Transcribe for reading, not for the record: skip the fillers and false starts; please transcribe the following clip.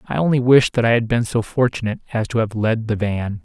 I only wish that I had been so fortunate as to have led the van.